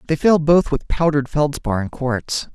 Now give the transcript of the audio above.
They failed both with powdered feldspar and quartz.